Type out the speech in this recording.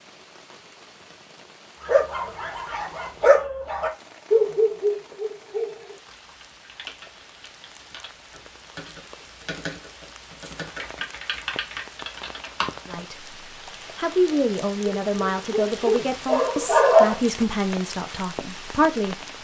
Have we really only another mile to go before we get home? Matthew's companion stopped talking, partly